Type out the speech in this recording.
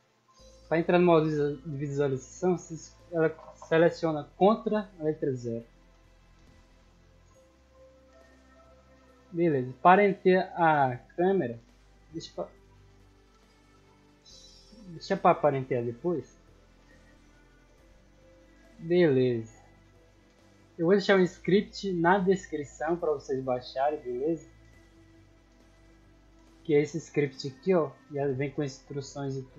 Para entrar no modo de visualização, ela seleciona contra a letra 0. Beleza. Para entrar a câmera, deixa para aparentar depois. Beleza. Eu vou deixar um script na descrição para vocês baixarem, beleza? Que é esse script aqui, ó, já vem com instruções e tudo.